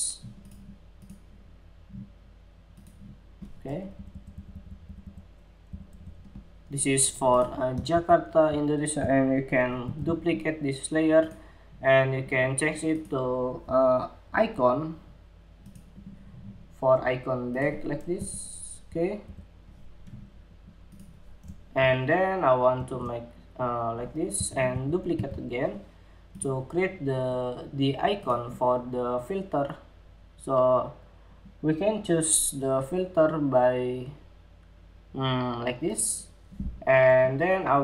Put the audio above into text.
Okay, this is for Jakarta, Indonesia, and you can duplicate this layer and you can change it to icon, for icon back like this. Okay, and then I want to make like this and duplicate again to create the icon for the filter. So we can choose the filter by like this, and then I